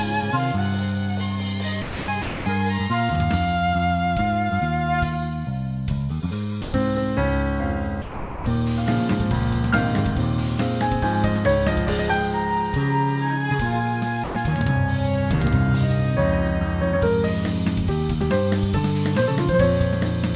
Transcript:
(no speech)